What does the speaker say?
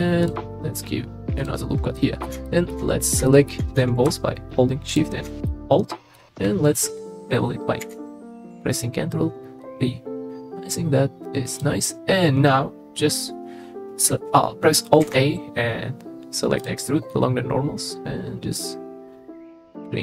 and let's give another loop cut here. And let's select them both by holding Shift and Alt, and let's bevel it by pressing Ctrl B. I think that is nice. And now just press Alt A and select extrude along the normals and just